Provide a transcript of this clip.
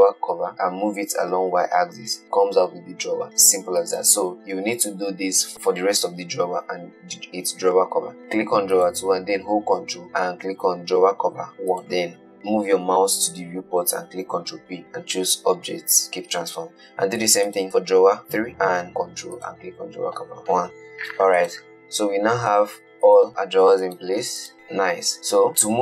back cover and move it along y-axis, comes out with the drawer. Simple as that. So you need to do this for the rest of the drawer and its drawer cover. Click on drawer 2 and then hold Ctrl and click on drawer cover 1. Then move your mouse to the viewport and click Ctrl P and choose Objects, Keep Transform, and do the same thing for drawer 3 and Ctrl and click on drawer cover 1. Alright, so we now have all our drawers in place. Nice. So to move